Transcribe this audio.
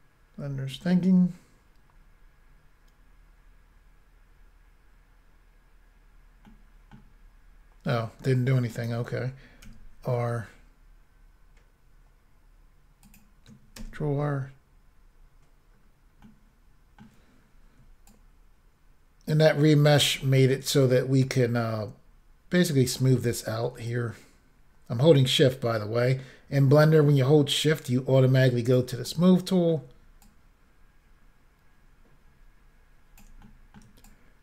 Lender's thinking. Oh, didn't do anything. Okay. R. Control R. And that remesh made it so that we can basically smooth this out here. I'm holding shift, by the way. In Blender, when you hold shift, you automatically go to the smooth tool.